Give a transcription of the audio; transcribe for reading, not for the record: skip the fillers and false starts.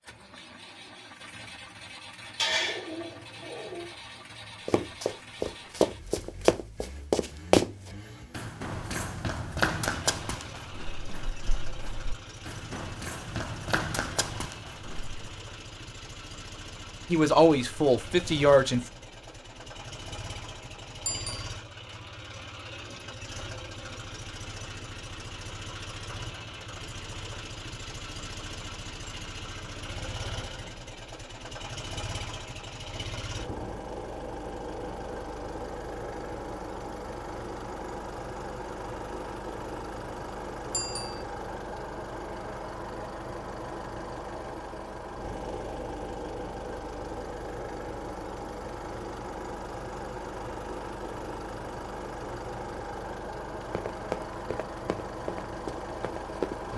He was always full, 50 yards and...